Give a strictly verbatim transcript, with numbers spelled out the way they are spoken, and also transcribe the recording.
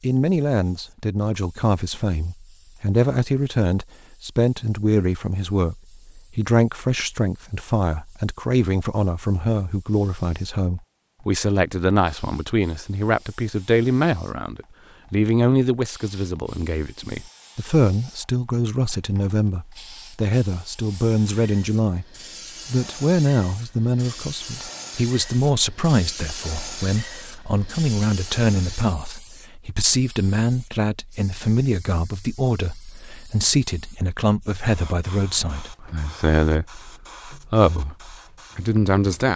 In many lands did Nigel carve his fame, and ever as he returned, spent and weary from his work, he drank fresh strength and fire and craving for honor from her who glorified his home. We selected a nice one between us, and he wrapped a piece of Daily Mail around it, leaving only the whiskers visible, and gave it to me. The fern still grows russet in November, the heather still burns red in July, but where now is the manor of Cosford? He was the more surprised, therefore, when, on coming round a turn in the path, he perceived a man clad in the familiar garb of the order, and seated in a clump of heather by the roadside. I say hello. Oh, I didn't understand.